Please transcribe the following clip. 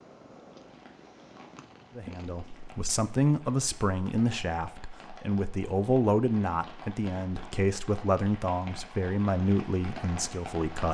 The handle with something of a spring in the shaft, and with the oval loaded knot at the end cased with leathern thongs very minutely and skillfully cut.